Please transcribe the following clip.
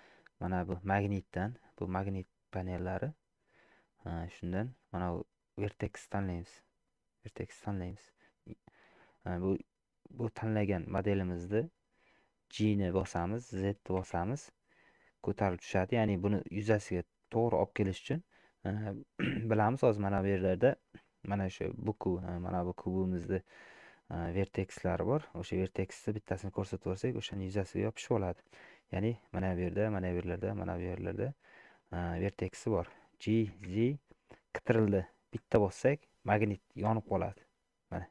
Mana bu magnitdan, bu magnit panellari. Shundan mana bu vertex tanlaymiz. Bu tanlagan modelimizni G ni bosamiz, Z ni bosamiz, ko'tarilib tushadi. Ya'ni buni yuzasiga to'g'ri olib kelish uchun bilamiz hozir mana bu yerlarda mana shu bu kubimizni vertexlari bor. O'sha vertexni bittasini ko'rsatib o'rsak, o'shani yuzasiga yopishib oladi. Ya'ni mana bu yerda, mana bu yerlarda vertexi bor. G qidirildi. Bitta bossak, magnit yonib qoladi. Mana